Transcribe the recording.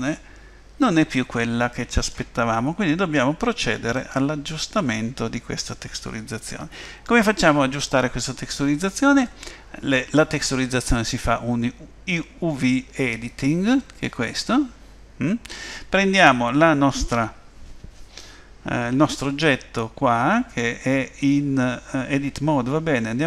non è più quella che ci aspettavamo, quindi dobbiamo procedere all'aggiustamento di questa texturizzazione. Come facciamo ad aggiustare questa texturizzazione? La texturizzazione si fa un UV editing, che è questo. Prendiamo il nostro oggetto qua, che è in edit mode, va bene,